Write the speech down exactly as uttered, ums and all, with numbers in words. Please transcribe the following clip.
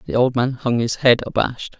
The old man hung his head abashed.